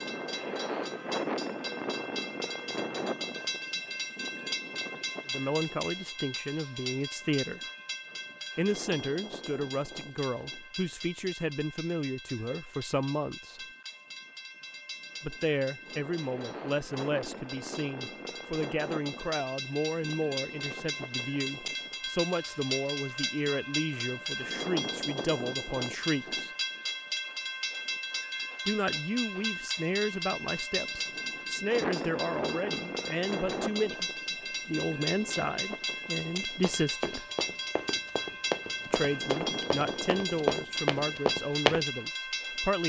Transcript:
The melancholy distinction of being its theater. In the center stood a rustic girl, whose features had been familiar to her for some months. But there, every moment, less and less could be seen, for the gathering crowd more and more intercepted the view, so much the more was the ear at leisure for the shrieks redoubled upon shrieks. Do not you weave snares about my steps? Snares there are already, and but too many. The old man sighed, and desisted. The tradesman, not 10 doors from Margaret's own residence, partly